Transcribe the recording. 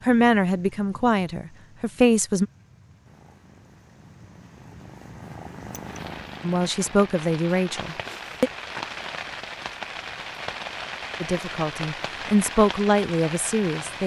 Her manner had become quieter. Her face was... While she spoke of Lady Rachel, the difficulty, and spoke lightly of a serious thing.